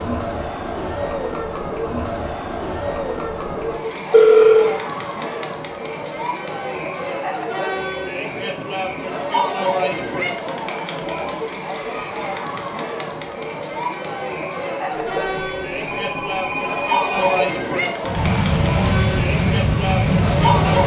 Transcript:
Left, good, hold on the brakes. Take left, good, hold